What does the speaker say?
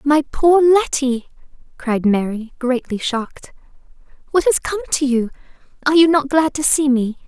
"My poor Letty!" cried Mary, greatly shocked. "What has come to you? Are you not glad to see me?"